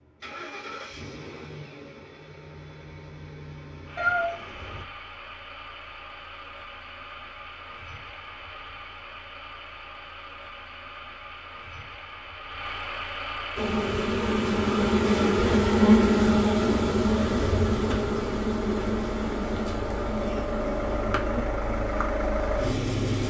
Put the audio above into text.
(no speech)